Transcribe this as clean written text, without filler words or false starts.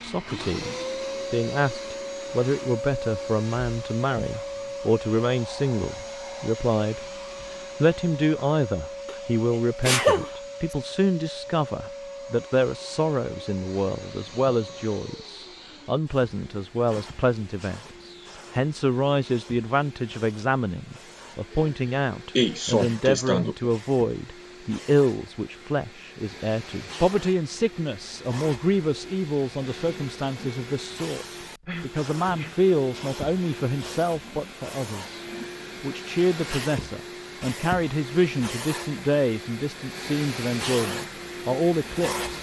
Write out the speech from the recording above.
Socrates, being asked whether it were better for a man to marry or to remain single, replied, "Let him do either, he will repent of it." People soon discover that there are sorrows in the world as well as joys, unpleasant as well as pleasant events. Hence arises the advantage of examining, of pointing out, and endeavouring to avoid the ills which flesh is heir to. Poverty and sickness are more grievous evils under circumstances of this sort, because a man feels not only for himself but for others, which cheered the possessor and carried his vision to distant days and distant scenes of enjoyment, are all eclipsed